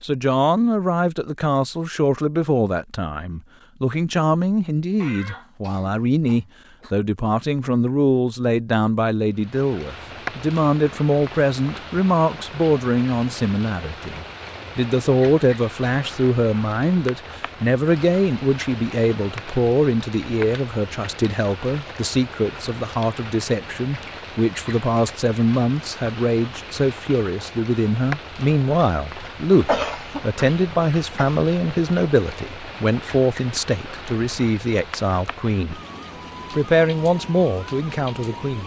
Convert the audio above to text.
Sir John arrived at the castle shortly before that time, looking charming indeed, while Irene, though departing from the rules laid down by Lady Dilworth, demanded from all present remarks bordering on similarity. Did the thought ever flash through her mind that never again would she be able to pour into the ear of her trusted helper the secrets of the heart of deception which for the past 7 months had raged so furiously within her? Meanwhile, Luther, attended by his family and his nobility, went forth in state to receive the exiled queen, preparing once more to encounter the queen